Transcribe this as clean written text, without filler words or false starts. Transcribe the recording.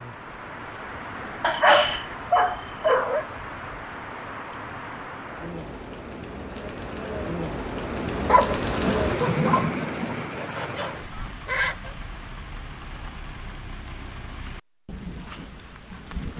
(no speech)